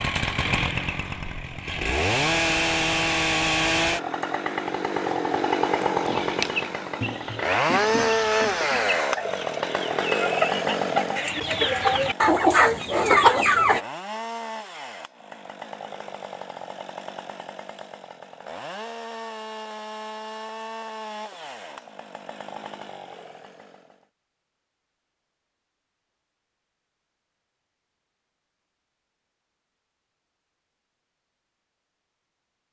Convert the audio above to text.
(no speech)